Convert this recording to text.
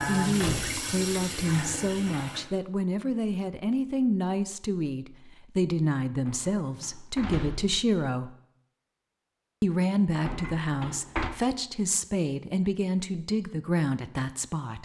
Indeed, they loved him so much that whenever they had anything nice to eat, they denied themselves to give it to Shiro. He ran back to the house, fetched his spade, and began to dig the ground at that spot.